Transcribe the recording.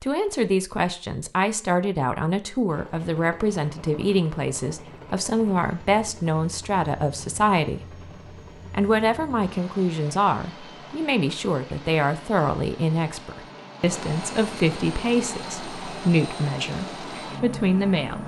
To answer these questions, I started out on a tour of the representative eating places of some of our best-known strata of society. And whatever my conclusions are, you may be sure that they are thoroughly inexpert. Distance of 50 paces, newt measure, between the male